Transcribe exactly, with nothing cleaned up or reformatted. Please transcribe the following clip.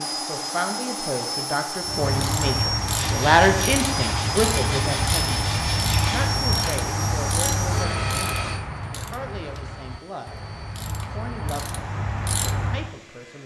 profoundly opposed to Doctor Corning's nature. The latter's instincts bristled with activity. Not too afraid to feel very much, partly of the same blood. Corning loved him. The type of person